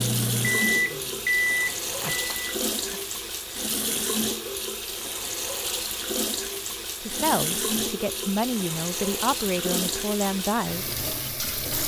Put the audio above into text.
To sell, to get money, but the operator on the poor lamb died.